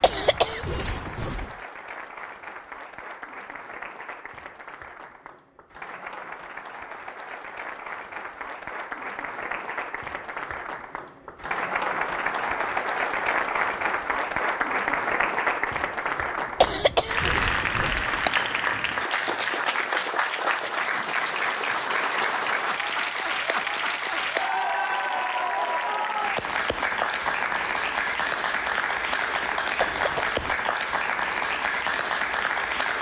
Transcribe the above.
(no speech)